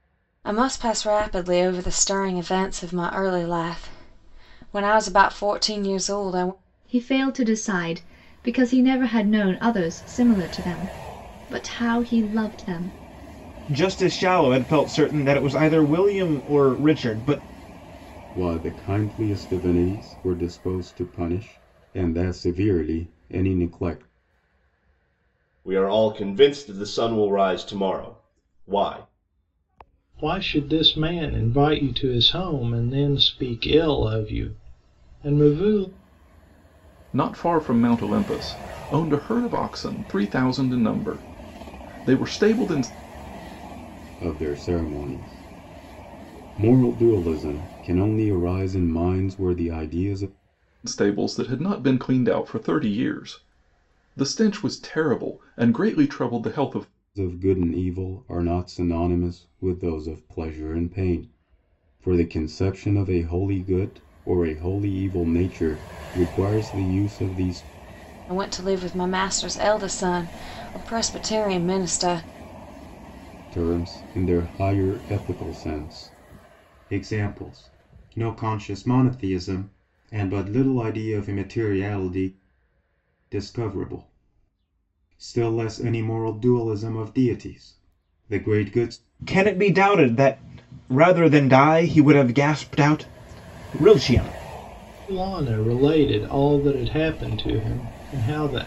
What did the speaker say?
I must pass rapidly over the stirring events of my early life. When I was about 14 years old, He failed to decide, because he never had known others similar to them. But how he loved them! Just as Shallow had felt certain that it was either William or Richard, but... While the kindliest divinities were disposed to punish, and that severely, any neglect. We are all convinced that the sun will rise tomorrow. Why? Why should this man invite you to his home and then speak ill of you? And Mavul, not far from Mount Olympus, owned a herd of oxen, 3,000 in number. They were stabled in... of their ceremonies. Moral dualism can only arise in minds where the ideas of... stables that had not been cleaned out for 30 years. The stench was terrible and greatly troubled the health of good and evil are not synonymous with those of pleasure and pain. For the conception of a wholly good or a wholly evil nature requires the use of these. I went to live with my master's eldest son, a Presbyterian minister. Terms in their higher ethical sense. Examples: no conscious monotheism, and but little idea of immateriality discoverable. Still less any moral dualism of deities. The great goods. Can it be doubted that, rather than die, he would have gasped out, Rilchiam? Lana related all that had happened to him, and how the